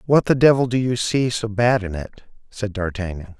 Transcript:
"What the devil do you see so bad in it?" said D'Artagnan.